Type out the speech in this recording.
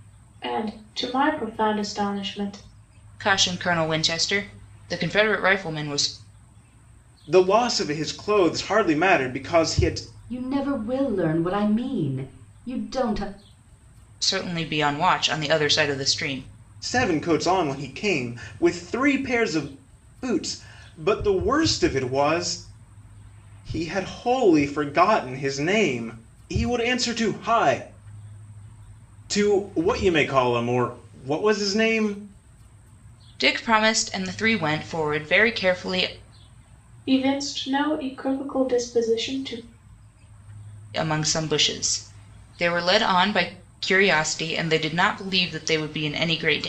And, to my profound astonishment, cautioned Colonel Winchester, the Confederate rifleman was... The loss of his clothes hardly mattered because he had... You never will learn what I mean. You don't have... Certainly be on watch on the other side of the stream. 7 coats on when he came, with 3 pairs of boots. But the worst of it was, he had wholly forgotten his name. He would answer to "Hi," to what you may call him, or what was his name? Dick promised, and the 3 went forward very carefully. Evinced no equivocal disposition to... among some bushes. They were led on by curiosity, and they did not believe that they would be in any great